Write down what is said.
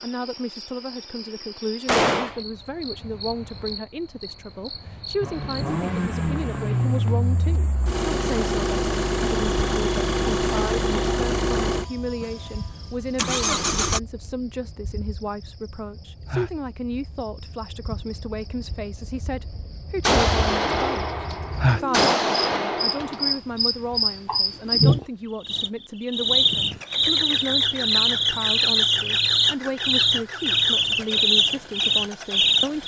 And now that Mrs. Tulliver had come to the conclusion that her husband was very much in the wrong to bring her into this trouble, she was inclined to think that his opinion of Wakem was wrong too. Not to say so that Mr. Tulliver, whose pride in his first promised humiliation was in abeyance for the sense of some justice in his wife's reproach. Something like a new thought flashed across Mr. Wakem's face as he said, "Who told you I'm not to go?" "Father," "I don't agree with my mother or my uncles, and I don't think you ought to submit to be under Wakem. Tulliver was known to be a man of proud honesty, and Wakem was too acute not to believe in the existence of honesty. Owing to